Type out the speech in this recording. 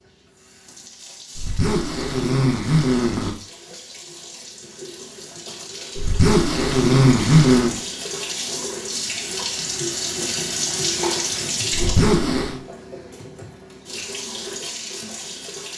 (no speech)